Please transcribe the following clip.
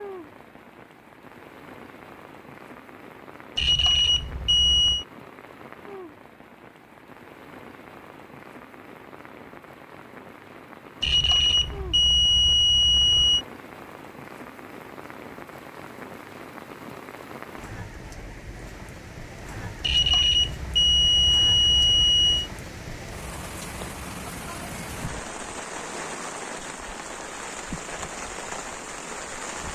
(no speech)